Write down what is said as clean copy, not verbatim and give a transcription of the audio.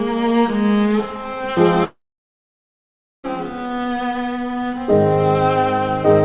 (no speech)